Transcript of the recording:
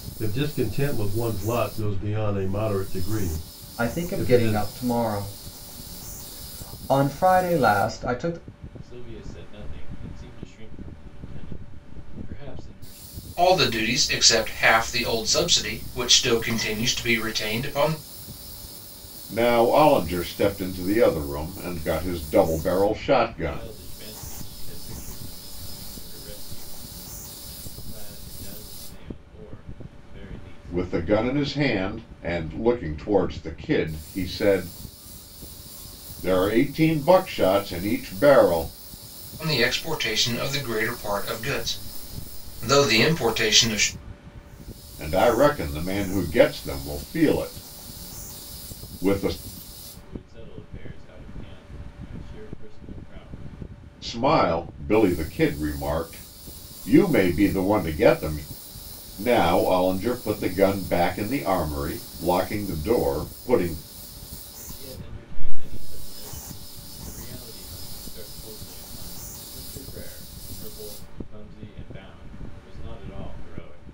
If discontent with one's lot goes beyond a moderate degree. I think of getting up tomorrow. On Friday last, I took... Sylvia said nothing and seemed to shrink from the lieutenant. Perhaps in... All the duties except half the old subsidy, which still continues to be retained upon... Now Ollinger stepped into the other room and got his double-barrel shotgun. With the gun in his hand and looking towards the kid, he said, "There are 18 buckshots in each barrel." On the exportation of the greater part of goods, though the importation of... And I reckon the man who gets them will feel it. With a smile, Billy the Kid remarked, "You may be the one to get them." Now Ollinger put the gun back in the armory, locking the door, putting...